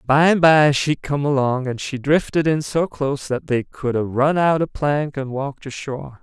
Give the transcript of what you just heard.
By and by she'd come along, and she drifted in so close that they could have run out a plank and walked ashore.